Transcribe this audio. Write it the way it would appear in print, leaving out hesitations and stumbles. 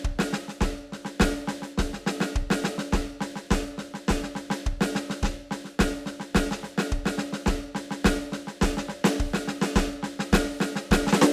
(no speech)